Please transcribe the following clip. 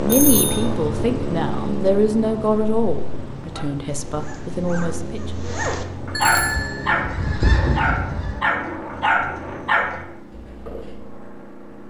Many people think now there is no God at all, returned Hesper with an almost pitch.